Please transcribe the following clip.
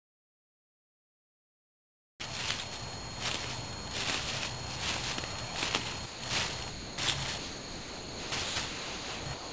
(no speech)